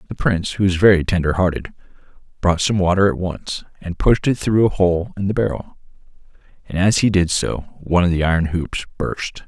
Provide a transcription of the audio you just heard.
The prince, who was very tender-hearted, brought some water at once and pushed it through a hole in the barrel. And as he did so, one of the iron hoops burst.